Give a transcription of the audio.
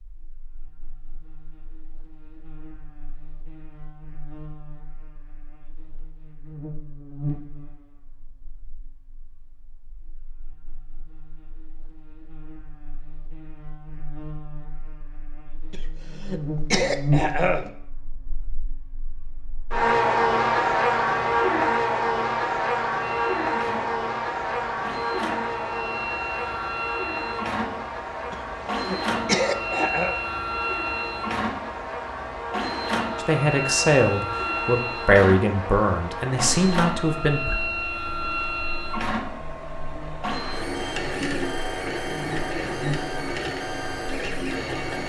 They had exhaled were buried and burned, and they seemed not to have been...